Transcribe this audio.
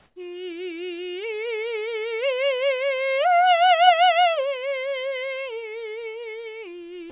(no speech)